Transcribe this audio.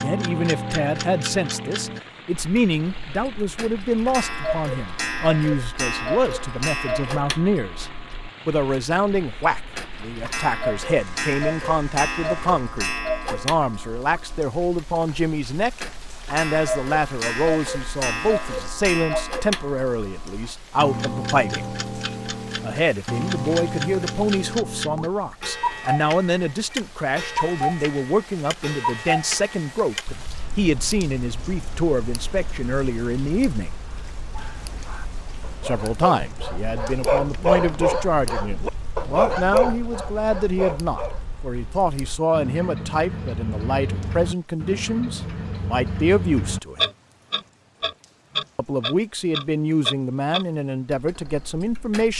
Yet even if Tad had sensed this, its meaning doubtless would have been lost upon him, unused as he was to the methods of mountaineers. With a resounding whack, the attacker's head came in contact with the concrete. His arms relaxed their hold upon Jimmy's neck, and as the latter arose, he saw both his assailants, temporarily at least, out of the fighting. Ahead of him, the boy could hear the pony's hoofs on the rocks, and now and then a distant crash told him they were working up into the dense second growth that he had seen in his brief tour of inspection earlier in the evening. Several times he had been upon the point of discharging him, but now he was glad that he had not, for he thought he saw in him a type that in the light of present conditions might be of use to him. A couple of weeks he had been using the man in an endeavor to get some information